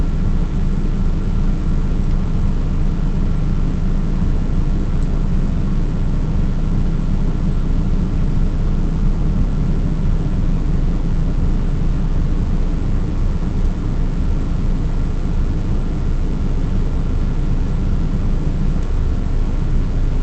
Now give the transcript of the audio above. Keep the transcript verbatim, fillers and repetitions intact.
(no speech)